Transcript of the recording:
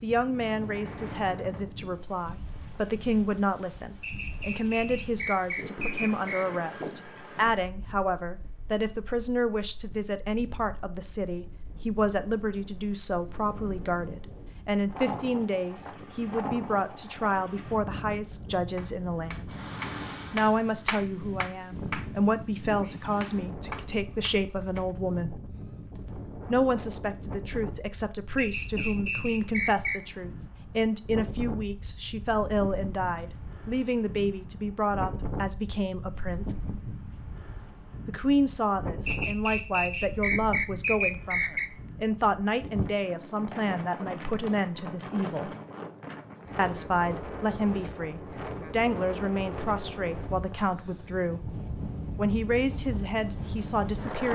The young man raised his head as if to reply, but the king would not listen, and commanded his guards to put him under arrest, adding, however, that if the prisoner wished to visit any part of the city, he was at liberty to do so properly guarded, and in 15 days he would be brought to trial before the highest judges in the land. Now I must tell you who I am, and what befell to cause me to take the shape of an old woman. No one suspected the truth except a priest to whom the queen confessed the truth, and in a few weeks she fell ill and died, leaving the baby to be brought up as became a prince. The queen saw this, and likewise that your love was going from her, and thought night and day of some plan that might put an end to this evil. Satisfied, let him be free. Danglars remained prostrate while the count withdrew. When he raised his head, he saw disappearing